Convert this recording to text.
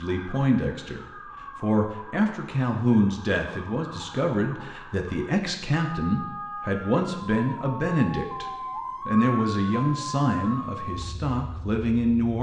Poindexter. For after Calhoun's death, it was discovered that the ex-captain had once been a Benedict, and there was a young scion of his stock living in New Orleans.